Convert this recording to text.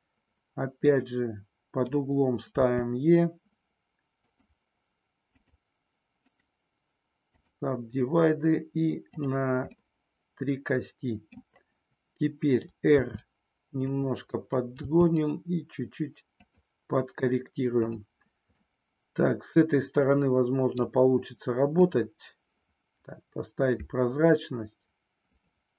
Опять же, под углом ставим Е. Subdivide и на 3 кости. Теперь R немножко подгоним и чуть-чуть подкорректируем. Так, с этой стороны, возможно, получится работать. Так, поставить прозрачность.